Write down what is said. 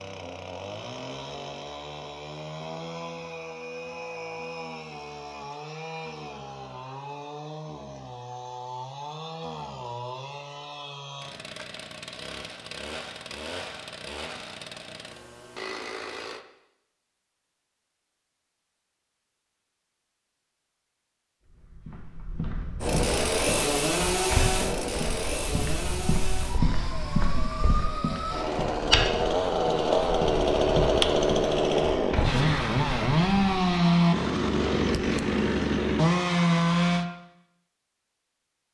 (no speech)